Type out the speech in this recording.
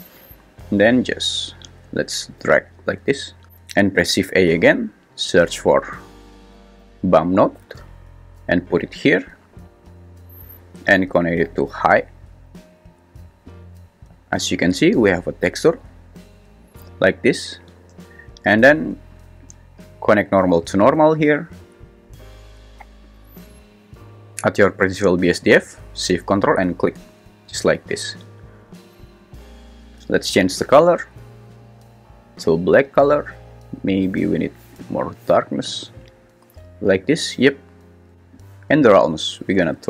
then just let's drag like this and press Shift A again, search for bump node and put it here and connect it to high. As you can see, we have a texture like this, and then connect normal to normal here. At your Precision BSDF, Shift Control and click, just like this. So let's change the color to black color. Maybe we need more darkness, like this. Yep. And the roundness, we're gonna